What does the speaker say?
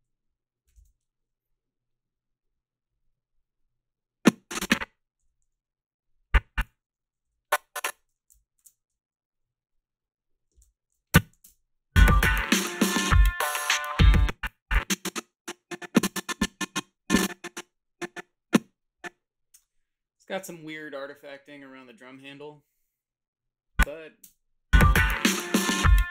Got some weird artifacting around the drum handle, but